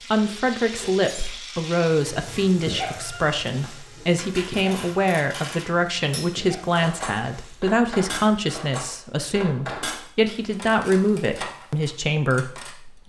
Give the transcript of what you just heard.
On Frederick's lip arose a fiendish expression as he became aware of the direction which his glance had, without his consciousness, assumed. Yet he did not remove it from his chamber.